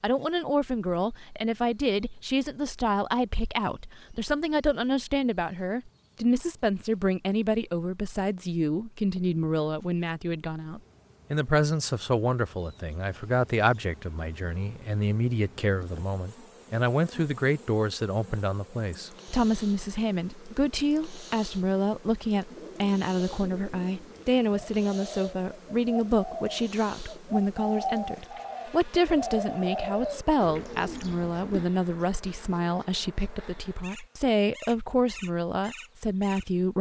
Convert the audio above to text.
I don't want an orphan girl, and if I did, she isn't the style I'd pick out. There's something I don't understand about her." "Did Mrs. Spencer bring anybody over besides you?" continued Marilla when Matthew had gone out. "In the presence of so wonderful a thing, I forgot the object of my journey and the immediate care of the moment, and I went through the great doors that opened on the place." "Thomas and Mrs. Hammond, good to you?" asked Marilla, looking at Anne out of the corner of her eye. Diana was sitting on the sofa, reading a book which she dropped when the callers entered. "What difference does it make how it's spelled?" asked Marilla with another rusty smile as she picked up the teapot. "Say, of course, Marilla," said Matthew,